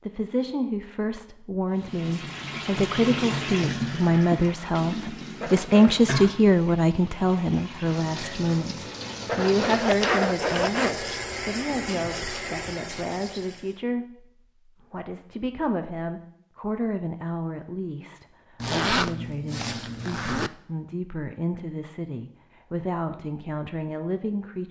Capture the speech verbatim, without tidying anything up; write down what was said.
The physician who first warned me of the critical state of my mother's health is anxious to hear what I can tell him of her last moments. You have heard from his own lips that he has no definite plans for the future. What is to become of him? Quarter of an hour at least, I penetrated deeper and deeper into the city without encountering a living creature.